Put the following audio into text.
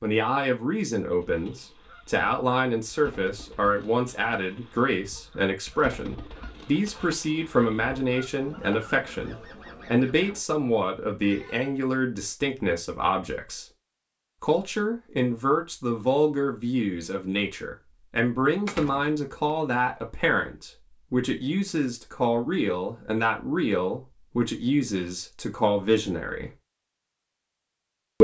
When the eye of reason opens, to outline and surface are at once added grace and expression. These proceed from imagination and affection, and abate somewhat of the angular distinctness of objects. Culture inverts the vulgar views of nature, and brings the mind to call that apparent which it uses to call real, and that real which it uses to call visionary.